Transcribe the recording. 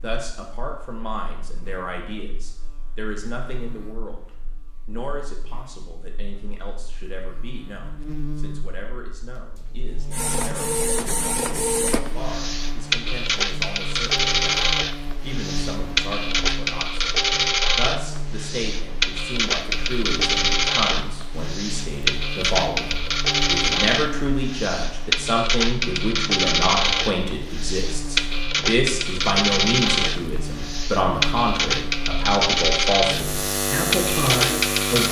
Thus, apart from minds and their ideas, there is nothing in the world, nor is it possible that anything else should ever be known, since whatever is known is necessarily. So far, his contention is almost certainly, even if some of his arguments were not so. Thus, the statement, which seemed like a truism at times when restated, the following: we can never truly judge that something with which we are not acquainted exists. This is by no means a truism, but on the contrary, a palpable falsehood. Apple pie was